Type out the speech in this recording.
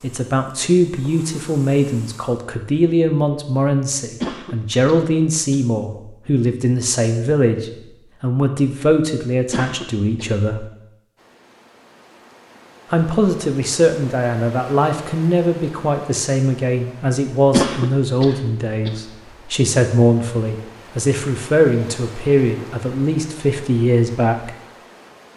It's about two beautiful maidens called Cordelia Montmorency and Geraldine Seymour, who lived in the same village and were devotedly attached to each other. I'm positively certain, Diana, that life can never be quite the same again as it was in those olden days, she said mournfully, as if referring to a period of at least 50 years back.